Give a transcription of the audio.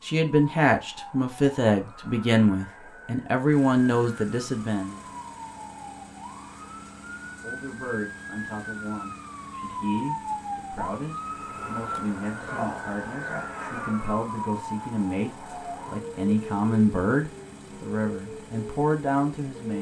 She had been hatched from a 5th egg to begin with, and everyone knows the disadvantage. Older bird on top of one. Should he, the proudest, most magnificent cardinal, be compelled to go seeking a mate like any common bird? The river, and poured down to his mate.